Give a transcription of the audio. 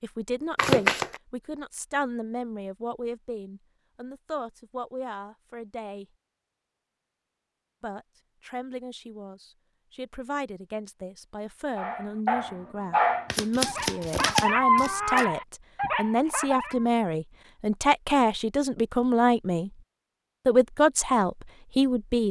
If we did not drink, we could not stand the memory of what we have been, and the thought of what we are, for a day. But, trembling as she was, she had provided against this by a firm and unusual grasp. We must hear it, and I must tell it, and then see after Mary, and take care she doesn't become like me. That with God's help, he would be